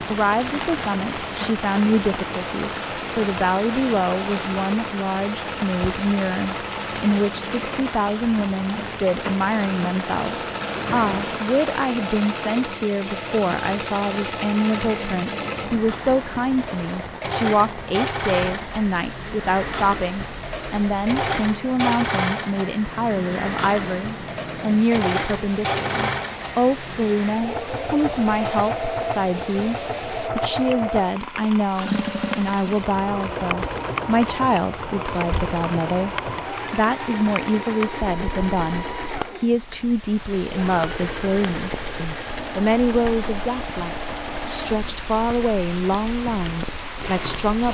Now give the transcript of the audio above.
Arrived at the summit, she found new difficulties, for the valley below was one large, smooth mirror, in which 60,000 women stood admiring themselves. Ah, would I had been sent here before I saw this amiable prince. He was so kind to me. She walked 8 days and nights without stopping, and then came to a mountain made entirely of ivory, and nearly perpendicular. "Oh, Fiorina, come to my help," sighed he. "But she is dead, I know, and I will die also." "My child," replied the godmother, "that is more easily said than done. He is too deeply in love with Fiorina." The many rows of gaslights stretched far away in long lines, like strung up